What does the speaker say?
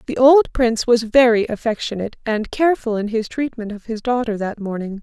The old prince was very affectionate and careful in his treatment of his daughter that morning.